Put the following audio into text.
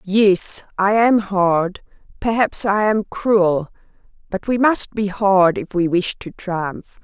Yes, I am hard. Perhaps I am cruel. But we must be hard if we wish to triumph.